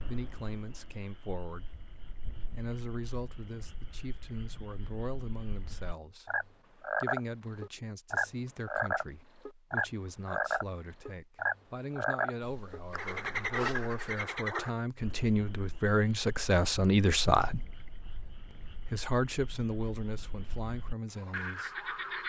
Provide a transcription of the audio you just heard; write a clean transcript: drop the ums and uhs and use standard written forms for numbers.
Many claimants came forward, and as a result of this, the chieftains were embroiled among themselves, giving Edward a chance to seize their country, which he was not slow to take. Fighting was not yet over, however, and border warfare for a time continued with varying success on either side. His hardships in the wilderness when flying from his enemies,